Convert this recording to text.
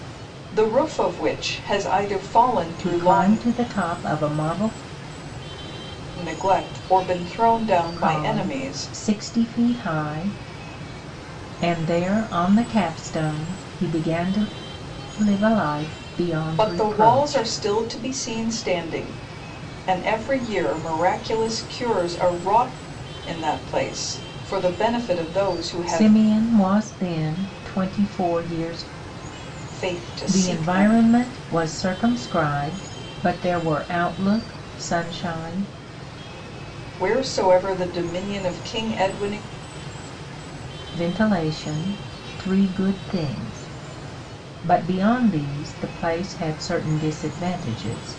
the roof of which has either fallen through climbed to the top of a marble neglect or been thrown down by enemies 60 feet high, and there on the capstone he began to live a life beyond reproach. But the walls are still to be seen standing, and every year miraculous cures are wrought in that place for the benefit of those who have Simeon was then 24 years faith to the environment was circumscribed, but there were outlook, sunshine. Wheresoever the dominion of King Edwin, ventilation, 3 good things. But beyond these, the place had certain disadvantages.